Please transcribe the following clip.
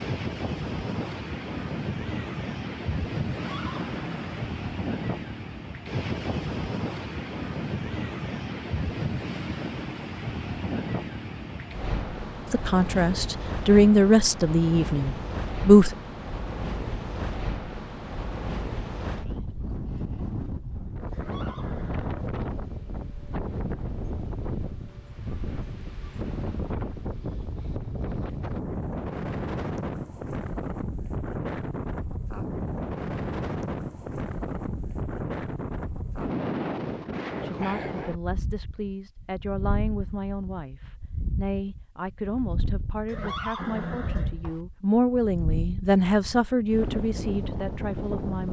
The contrast during the rest of the evening. Booth should not have been less displeased at your lying with my own wife. Nay, I could almost have parted with half my fortune to you more willingly than have suffered you to receive that trifle of my